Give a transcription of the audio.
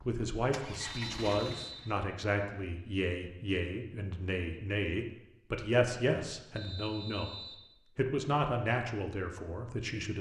With his wife his speech was, not exactly yea, yea, and nay, nay, but yes, yes, and no, no. It was not unnatural, therefore, that she should